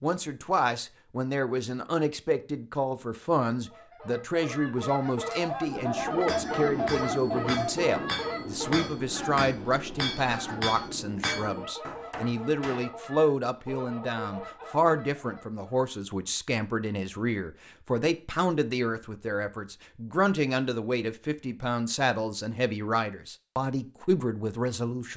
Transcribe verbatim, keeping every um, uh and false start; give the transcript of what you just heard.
Once or twice, when there was an unexpected call for funds, the treasury was almost empty and Schwartz carried things over himself. The sweep of his stride brushed him past rocks and shrubs, and he literally flowed uphill and down, far different from the horses which scampered in his rear, for they pounded the earth with their efforts, grunting under the weight of fifty-pound saddles and heavy riders. His body quivered with resolution.